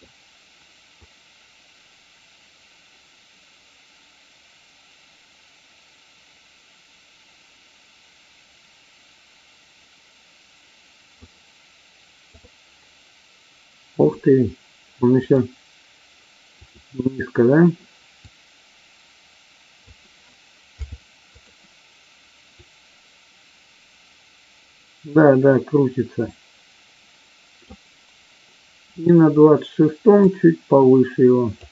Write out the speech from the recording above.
Ух ты, он еще низко, да? Да, крутится. И на 26-м чуть повыше его.